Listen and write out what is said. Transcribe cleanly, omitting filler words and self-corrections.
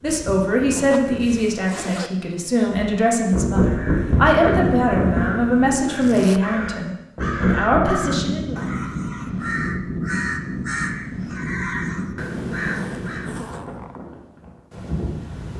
This over, he said with the easiest accent he could assume, and addressing his mother, "I am the bearer, ma'am, of a message from Lady Harrington. In our position in life..."